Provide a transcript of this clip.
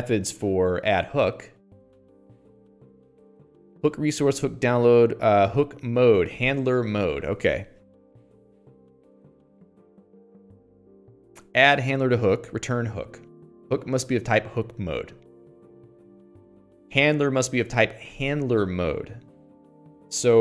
methods for add hook. Hook resource, hook download, hook mode, handler mode. Okay. Add handler to hook, return hook. Hook must be of type hook mode. Handler must be of type handler mode. So